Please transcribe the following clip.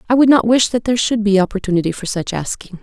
I would not wish that there should be opportunity for such asking.